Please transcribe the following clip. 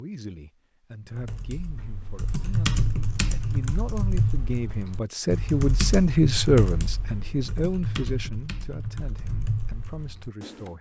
easily, and to have gained him for a friend. And he not only forgave him, but said he would send his servants and his own physician to attend him, and promised to restore